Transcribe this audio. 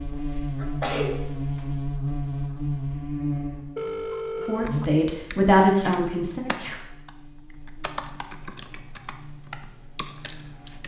Fourth state without its own consent.